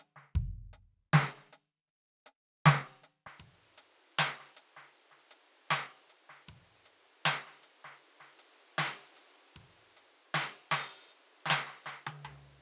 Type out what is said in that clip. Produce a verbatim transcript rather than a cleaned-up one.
(no speech)